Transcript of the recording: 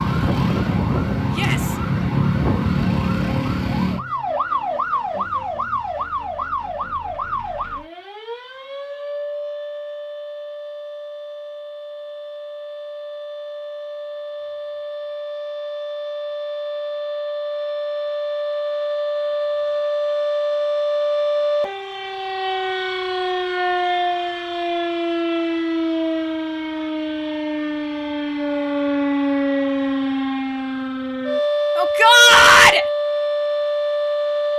God!